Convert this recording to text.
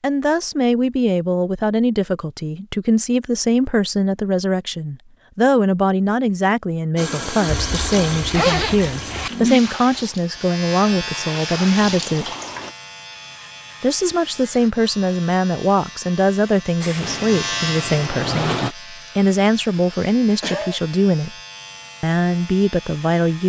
And thus may we be able, without any difficulty, to conceive the same person at the resurrection, though in a body not exactly in make or parts the same which he had here, the same consciousness going along with the soul that inhabits it. Just as much the same person as a man that walks and does other things in his sleep is the same person, and is answerable for any mischief he shall do in it, and be but the vital